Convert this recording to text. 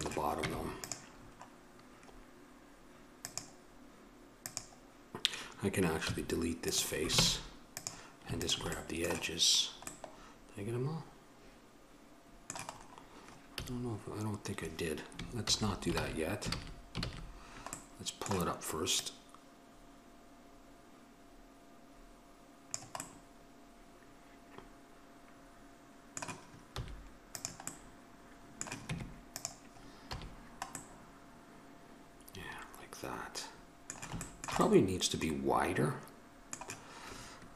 the bottom though. I can actually delete this face and just grab the edges. Did I get them all? I don't think I did. Let's not do that yet. Let's pull it up first. Yeah, like that. Probably needs to be wider.